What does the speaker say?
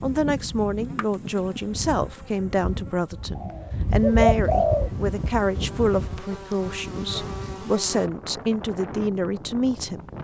On the next morning Lord George himself came down to Brotherton, and Mary, with a carriage full of precautions, was sent into the deanery to meet him.